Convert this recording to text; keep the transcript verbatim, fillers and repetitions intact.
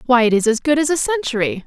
Why, it is as good as a century.